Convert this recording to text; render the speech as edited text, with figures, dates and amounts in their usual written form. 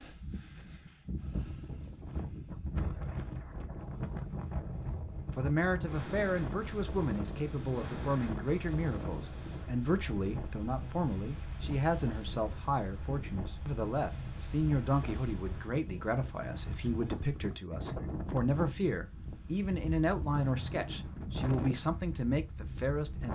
For the merit of a fair and virtuous woman is capable of performing greater miracles, and virtually, though not formally, she has in herself higher fortunes. Nevertheless, Señor Don Quixote would greatly gratify us if he would depict her to us, for never fear, even in an outline or sketch, she will be something to make the fairest and